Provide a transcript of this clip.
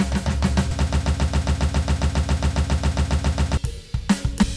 (no speech)